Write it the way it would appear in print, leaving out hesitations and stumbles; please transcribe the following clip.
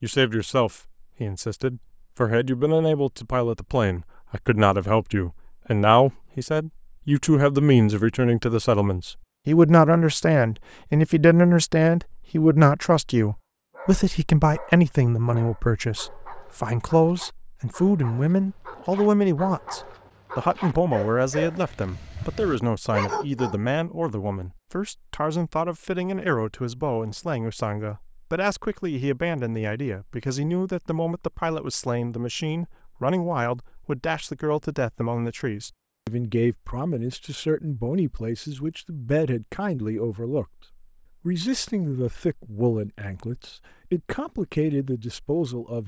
"You saved yourself," he insisted. "For had you been unable to pilot the plane, I could not have helped you. And now," he said, "you two have the means of returning to the settlements." "He would not understand, and if he did understand, he would not trust you. With it he can buy anything the money will purchase. Fine clothes, and food and women, all the women he wants." The hut and boma were as they had left them, but there was no sign of either the man or the woman. First Tarzan thought of fitting an arrow to his bow and slaying Usanga, but as quickly he abandoned the idea, because he knew that the moment the pilot was slain the machine, running wild, would dash the girl to death among the trees. He even gave prominence to certain bony places which the bed had kindly overlooked. Resisting the thick woolen anklets, it complicated the disposal of